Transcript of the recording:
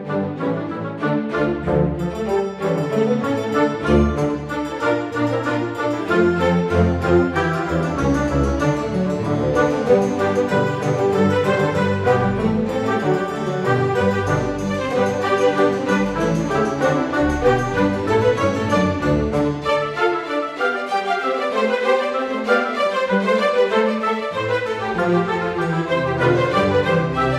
(no speech)